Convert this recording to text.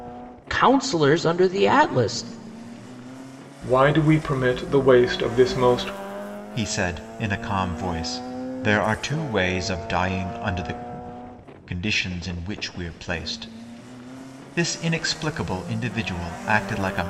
counselors under the Atlas. Why do we permit the waste of this most? He said in a calm voice. There are 2 ways of dying under the conditions in which we're placed. This inexplicable individual acted like a